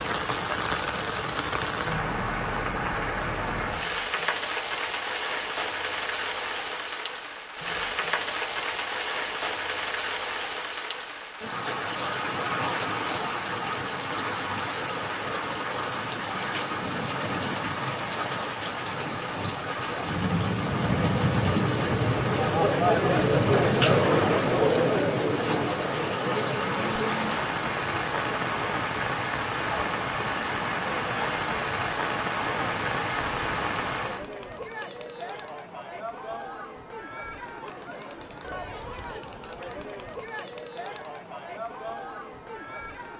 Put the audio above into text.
(no speech)